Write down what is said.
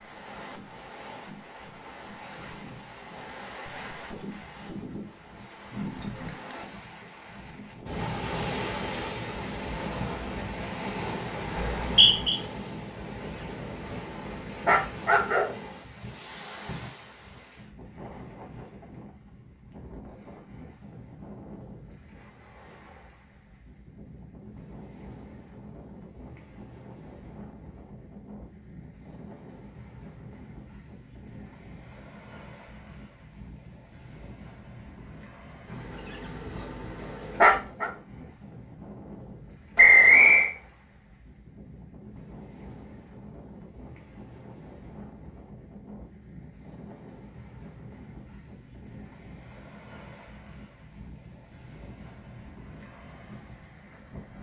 (no speech)